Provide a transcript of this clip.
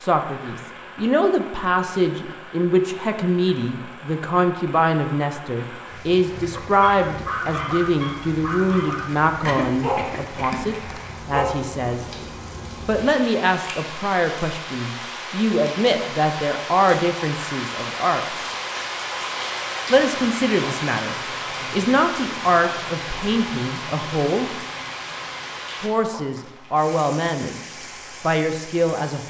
Socrates. You know the passage in which Hecamede, the concubine of Nestor, is described as giving to the wounded Machaon a posset, as he says. But let me ask a prior question. You admit that there are differences of arts. Let us consider this matter. Is not the art of painting a whole? Horses are well managed by your skill as a